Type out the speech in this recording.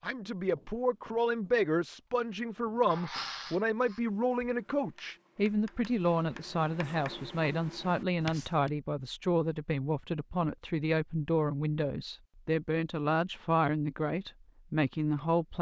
I'm to be a poor crawling beggar sponging for rum when I might be rolling in a coach. Even the pretty lawn at the side of the house was made unsightly and untidy by the straw that had been wafted upon it through the open door and windows. There burnt a large fire in the grate, making the whole place